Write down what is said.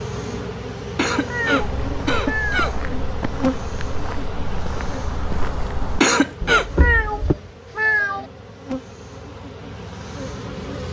(no speech)